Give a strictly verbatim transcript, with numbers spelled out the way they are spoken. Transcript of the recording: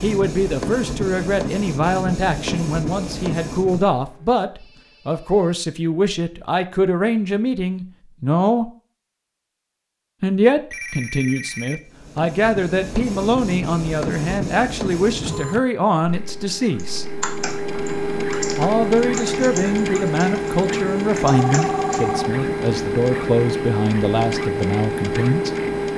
He would be the first to regret any violent action when once he had cooled off, but, of course, if you wish it, I could arrange a meeting. No? And yet, continued Smith, I gather that P. Maloney, on the other hand, actually wishes to hurry on its decease. All very disturbing to the man of culture and refinement, said Smith, as the door closed behind the last of the malcontents.